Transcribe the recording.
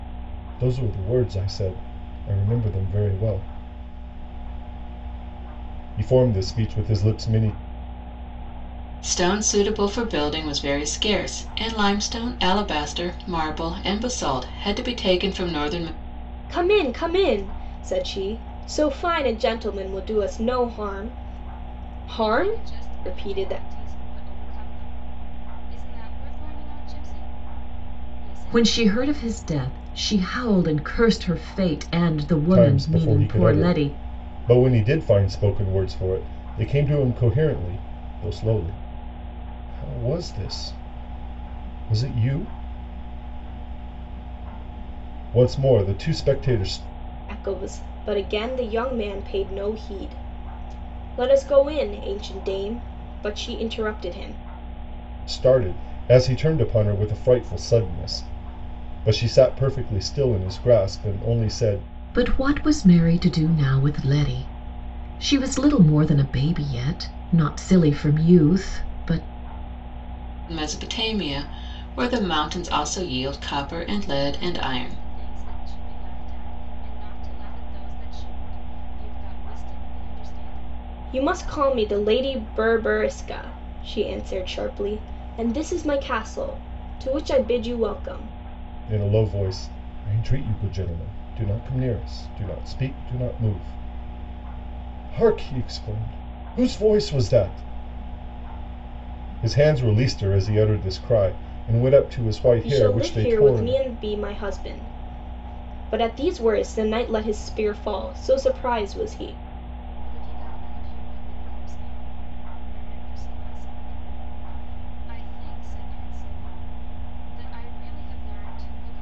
Those were the words I said. I remember them very well. He formed this speech with his lips many. Stone suitable for building was very scarce, and limestone, alabaster, marble, and basalt had to be taken from northern... Come in, said she. So fine a gentleman will do us no harm. Harm? Repeated that. When she heard of his death, she howled and cursed her fate and the woman's meaning poor Letty. But when he did find spoken words for it, they came to him coherently, though slowly. How was this? Was it you? Once more, the two spectators echoes, but again the young man paid no heed. Let us go in, ancient dame, but she interrupted him. Started, as he turned upon her with a frightful suddenness. But she sat perfectly still in his grasp, and only said, But what was Mary to do now with Letty? She was little more than a baby yet, not silly from youth, but... Mesopotamia, where the mountains also yield copper and lead and iron. You must call me the Lady Berberisca, she answered sharply, and this is my castle, to which I bid you welcome. In a low voice, I entreat you, good gentlemen, do not come near us, do not speak, do not move. Hark, he exclaimed, whose voice was that? His hands released her as he uttered this cry, and went up to his white hair, which they tore. You shall live here with me and be my husband. But at these words the knight let his spear fall, so surprised was he.